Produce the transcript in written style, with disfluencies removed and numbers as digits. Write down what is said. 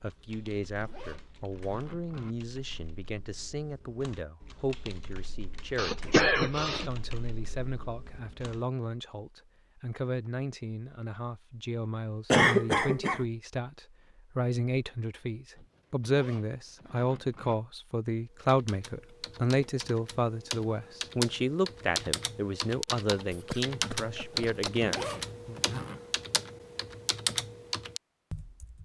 A few days after, a wandering musician began to sing at the window, hoping to receive charity. We marched on till nearly 7 o'clock after a long lunch halt, and covered 19.5 geomiles, nearly 23 stat, rising 800 feet. Observing this, I altered course for the Cloudmaker, and later still farther to the west. When she looked at him, there was no other than King Thrushbeard again.